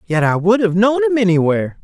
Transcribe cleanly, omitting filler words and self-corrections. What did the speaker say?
Yet I would have known him anywhere.